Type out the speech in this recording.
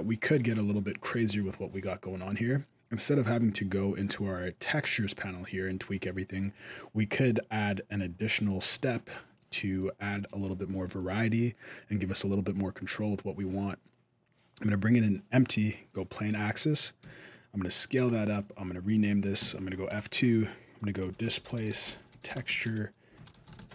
we could get a little bit crazier with what we got going on here. Instead of having to go into our textures panel here and tweak everything, we could add an additional step to add a little bit more variety and give us a little bit more control with what we want. I'm going to bring it in empty, go plane axis. I'm going to scale that up. I'm going to rename this. I'm going to go F2. I'm going to go displace texture